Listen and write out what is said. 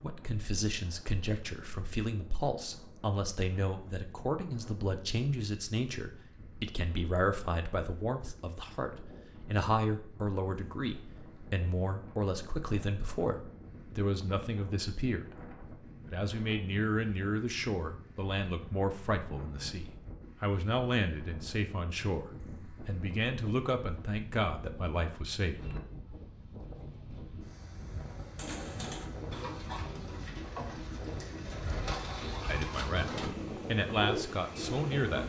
What can physicians conjecture from feeling the pulse, unless they know that according as the blood changes its nature, it can be rarefied by the warmth of the heart in a higher or lower degree, and more or less quickly than before? There was nothing of this appeared, but as we made nearer and nearer the shore, the land looked more frightful than the sea. I was now landed and safe on shore, and began to look up and thank God that my life was saved. I did my raft, and at last got so near that